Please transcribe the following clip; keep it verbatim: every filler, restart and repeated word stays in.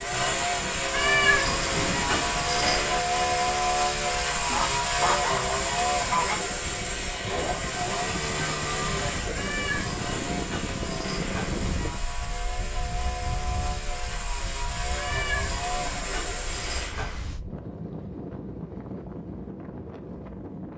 (no speech)